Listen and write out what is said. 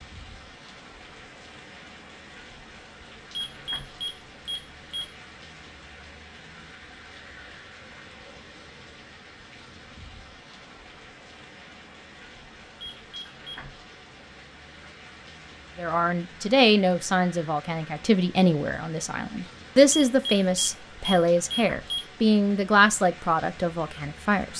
There are today no signs of volcanic activity anywhere on this island. This is the famous Pele's hair, being the glass-like product of volcanic fires.